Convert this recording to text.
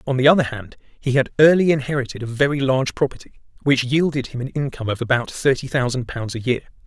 On the other hand, he had early inherited a very large property, which yielded him an income of about £30,000 a year.